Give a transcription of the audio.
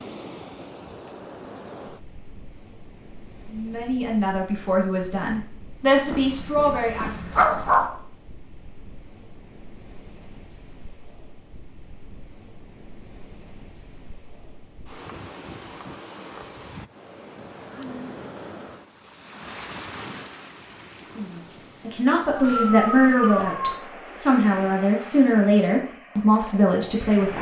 Many another before he was done. There's to be strawberry ice cream. I cannot but believe that murder will out, somehow or other, sooner or later, Moth's village to play with